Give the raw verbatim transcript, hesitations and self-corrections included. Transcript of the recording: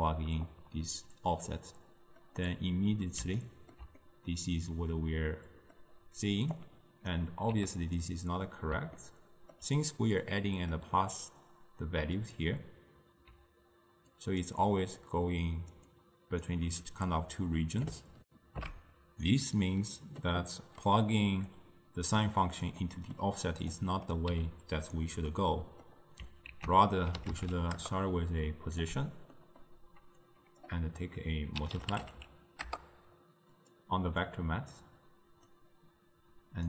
plug in this offset, then immediately this is what we're seeing, and obviously this is not correct since we are adding and plus the values here. So it's always going between these kind of two regions. This means that plugging the sine function into the offset is not the way that we should go. Rather, we should start with a position and take a multiply on the vector math, and